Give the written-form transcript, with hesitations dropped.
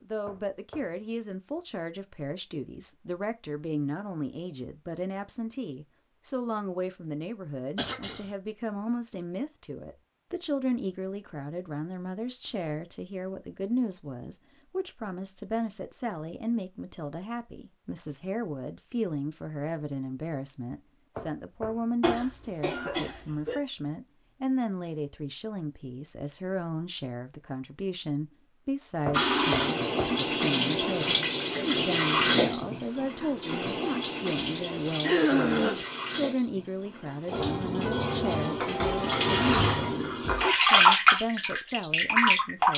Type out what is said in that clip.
Though but the curate, he is in full charge of parish duties, the rector being not only aged, but an absentee, so long away from the neighborhood as to have become almost a myth to it. The children eagerly crowded round their mother's chair to hear what the good news was, which promised to benefit Sally and make Matilda happy. Mrs. Harewood, feeling for her evident embarrassment, sent the poor woman downstairs to take some refreshment, and then laid a 3-shilling piece as her own share of the contribution, besides as I told you, not feeling very well. Children eagerly crowded on her mother's chair to hear what the news was, which promised to benefit Sally and make Matilda